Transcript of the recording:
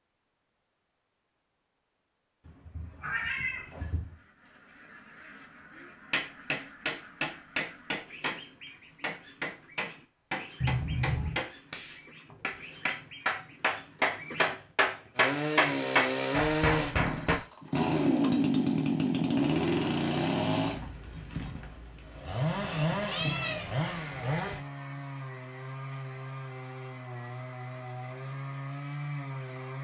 (no speech)